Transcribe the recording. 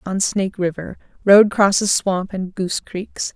on Snake River, road crosses swamp and Goose Creeks.